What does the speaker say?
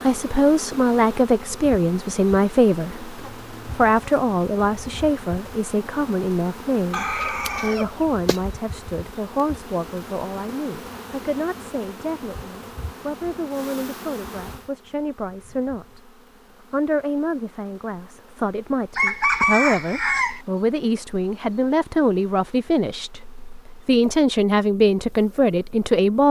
I suppose my lack of experience was in my favor, for after all, Eliza Schaefer is a common enough name, and the horn might have stood for Hornswoggle for all I knew. I could not say definitely whether the woman in the photograph was Jenny Brice or not. Under a magnifying glass, thought it might be. However, over the east wing had been left only roughly finished, the intention having been to convert it into a ball